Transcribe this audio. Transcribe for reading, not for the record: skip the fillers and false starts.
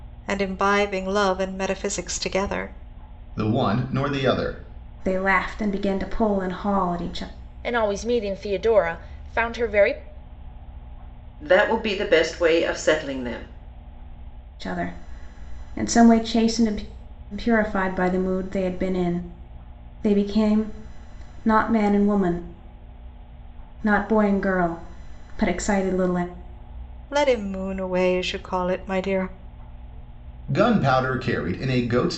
and imbibing love and metaphysics together. The one nor the other. They laughed and began to pull and haul at each other. And always meeting Theodora found her very... That will be the best way of settling them. Each other, in some way chastened and purified by the mood they had been in. They became not man and woman, not boy and girl, but excited little... Let him moon away, as you call it, my dear. Gunpowder carried in a goat's